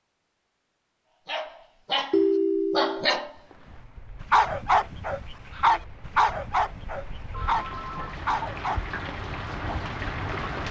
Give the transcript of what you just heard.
(no speech)